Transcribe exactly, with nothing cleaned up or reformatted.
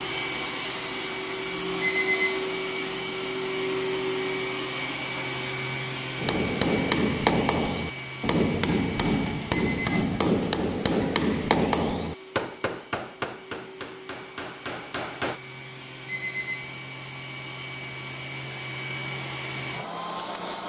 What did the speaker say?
(no speech)